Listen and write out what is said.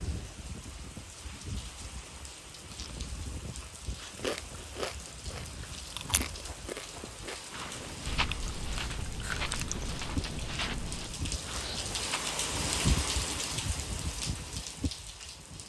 (no speech)